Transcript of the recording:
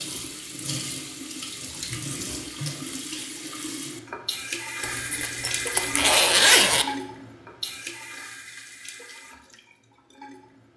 (no speech)